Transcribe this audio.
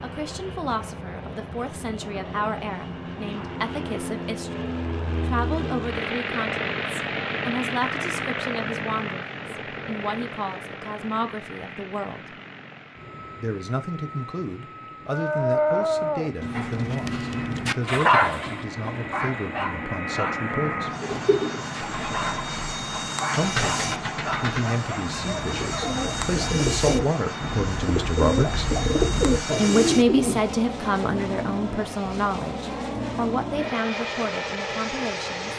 a Christian philosopher of the 4th century of our era named Ethicus of Istria traveled over the 3 continents and has left a description of his wanderings in what he calls a cosmography of the world. There is nothing to conclude other than that hosts of data have been lost, because orthodoxy does not look favorably upon such reports. Some persons, thinking them to be sea fishes, place them in salt water, according to Mr. Roberts. And which may be said to have come under their own personal knowledge, or what they found recorded in the compilations